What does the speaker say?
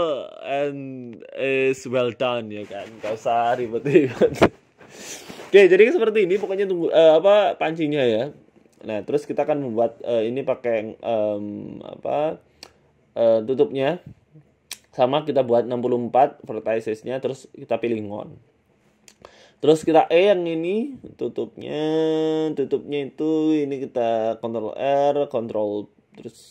and is well done ya kan, gak usah ribet. Oke, jadi seperti ini pokoknya tunggu pancinya ya. Nah, terus kita akan membuat ini pakai tutupnya. Sama kita buat 64 vertices-nya, terus kita pilih ngon. Terus kita yang ini tutupnya itu ini kita Ctrl R, Ctrl terus